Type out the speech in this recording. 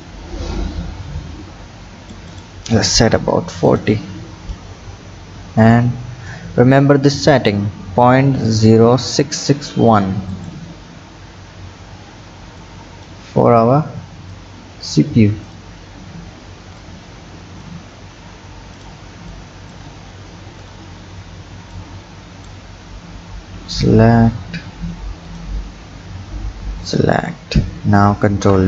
Let's set about 40 and remember this setting 0.0661 for our CPU. Select. Now control